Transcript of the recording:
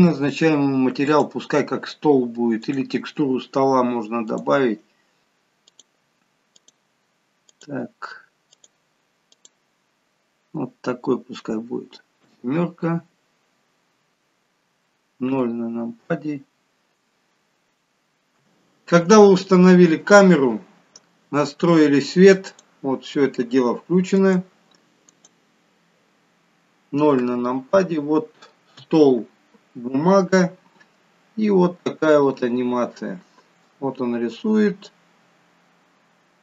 Назначаемый материал пускай как стол будет, или текстуру стола можно добавить. Так. Вот такой пускай будет. 7. 0 на нампаде. Когда вы установили камеру, настроили свет, вот все это дело включено. 0 на нампаде, вот стол, бумага и вот такая вот анимация. Вот он рисует.